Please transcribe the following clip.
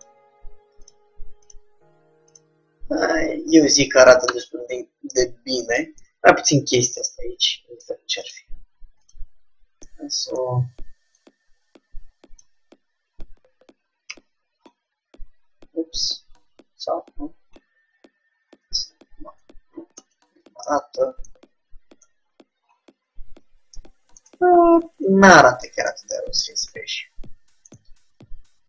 Eu zic că arată destul de bine. Mai puțin chestia asta aici, ce ar fi. Ups. Sau nu? Arată. Nu arată chiar atât de rău, să fie fresh.